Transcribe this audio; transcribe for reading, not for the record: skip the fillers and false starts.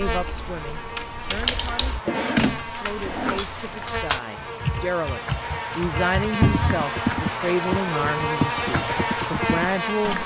gave up swimming, turned upon his back, floated face to the sky, derelict, resigning himself to the craven alarm of the sea, the gradual